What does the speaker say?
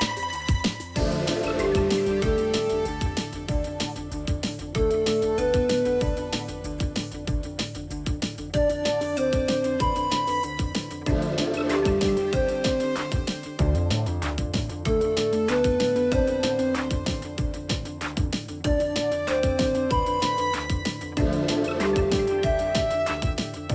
(no speech)